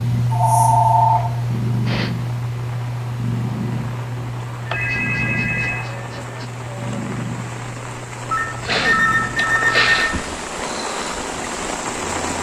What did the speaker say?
(no speech)